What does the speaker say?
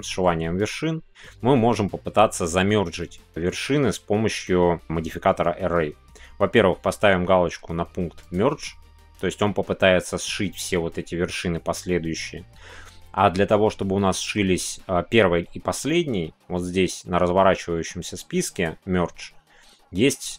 сшиванием вершин, мы можем попытаться замерджить вершины с помощью модификатора Array. Во-первых, поставим галочку на пункт Merge, то есть он попытается сшить все вот эти вершины последующие. А для того, чтобы у нас сшились первый и последний, вот здесь на разворачивающемся списке Merge, есть